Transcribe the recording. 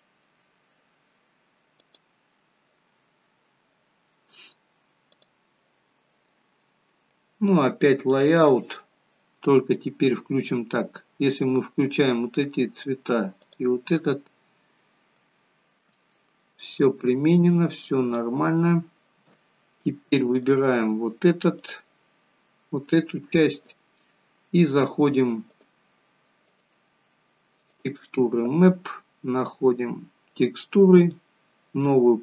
Ну, опять layout. Только теперь включим так. Если мы включаем вот эти цвета и вот этот, все применено, все нормально. Теперь выбираем вот эту часть и заходим в текстуры Map, находим текстуры, новую